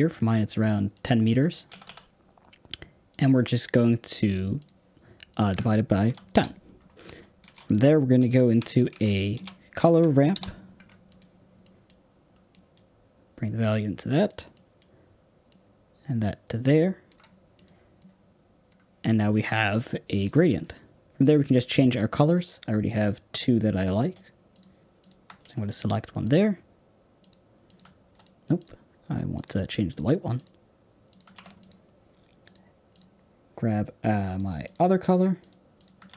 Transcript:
here. For mine, it's around 10 meters. And we're just going to divide it by 10. From there, we're going to go into a color ramp. Bring the value into that. And that to there. And now we have a gradient. From there, we can just change our colors. I already have 2 that I like. So I'm going to select one there. Nope. I want to change the white one. Grab my other color.